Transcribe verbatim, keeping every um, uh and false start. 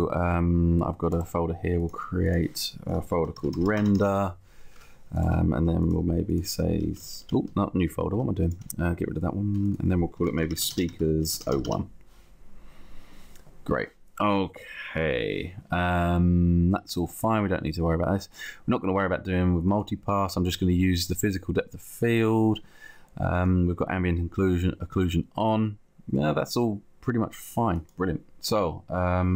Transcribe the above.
Um, I've got a folder here. We'll create a folder called render, um, and then we'll maybe say, oh, not new folder. What am I doing? Uh, get rid of that one, and then we'll call it maybe speakers oh one. Great. Okay, um, that's all fine. We don't need to worry about this. We're not going to worry about doing with multipass. I'm just going to use the physical depth of field. Um, we've got ambient occlusion, occlusion on. Yeah, that's all pretty much fine. Brilliant. So, um,